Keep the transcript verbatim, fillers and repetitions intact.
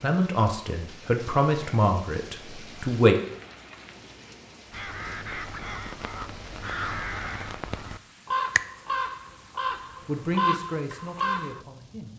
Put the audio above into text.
Clement Austin had promised Margaret to wait. Would bring disgrace not only upon him,